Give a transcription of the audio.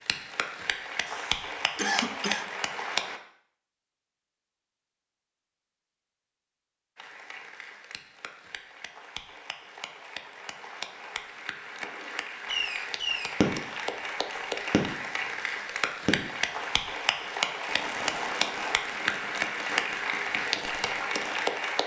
(no speech)